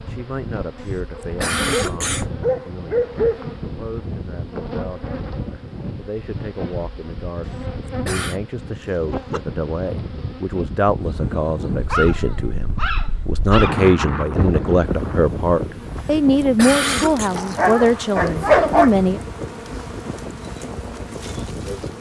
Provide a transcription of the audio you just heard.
She might not appear to fail clothed in that dog, but they should take a walk in the garden, being anxious to show that the delay, which was doubtless a cause of vexation to him, was not occasioned by any neglect on her part. They needed more schoolhouses for their children, and many